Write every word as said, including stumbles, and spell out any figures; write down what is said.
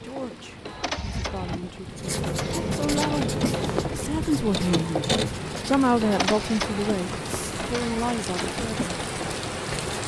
George, Missus Parliamentary. It's so loud. The servants won't hear you. Somehow they had locked into the way, scaring lies out of the